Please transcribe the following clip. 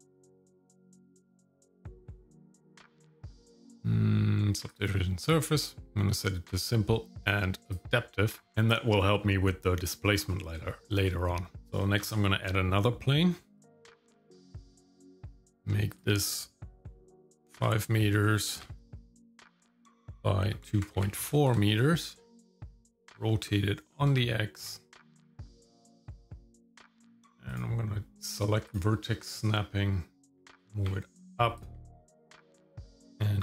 Subdivision surface. I'm going to set it to simple and adaptive, and that will help me with the displacement later on. So next I'm going to add another plane. Make this 5 meters by 2.4 meters. Rotate it on the X. And I'm going to select vertex snapping, move it up, and